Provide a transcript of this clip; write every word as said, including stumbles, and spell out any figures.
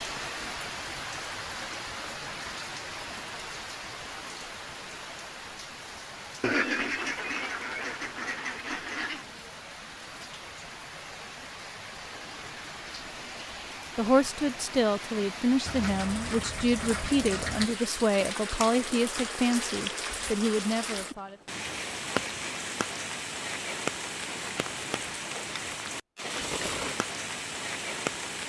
The horse stood still till he had finished the hymn, which Jude repeated under the sway of a polytheistic fancy that he would never have thought of.